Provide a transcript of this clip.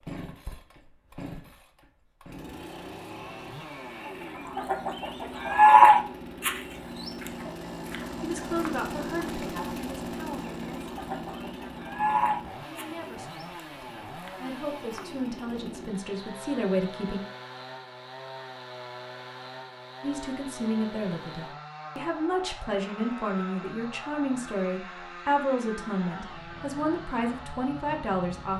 Just close it up for her. I hope those two intelligent spinsters would see their way to keeping these too consuming of their liberty. I have much pleasure in informing you that your charming story, Averil's Atonement, has won the prize of $25 off